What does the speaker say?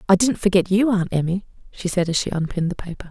"I didn't forget you, Aunt Emmy," she said as she unpinned the paper.